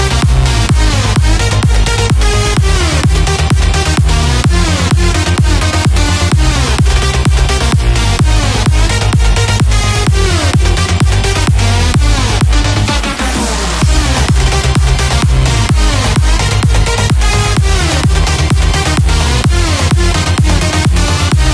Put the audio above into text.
(no speech)